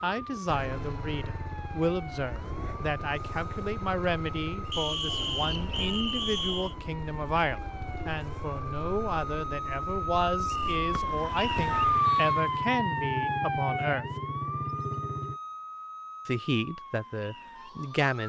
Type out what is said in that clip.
I desire the reader will observe that I calculate my remedy for this one individual kingdom of Ireland, and for no other that ever was, is, or I think ever can be upon earth. The heat that the gammon